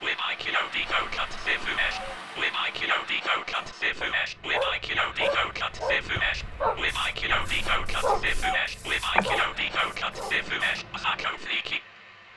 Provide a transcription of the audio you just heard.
(no speech)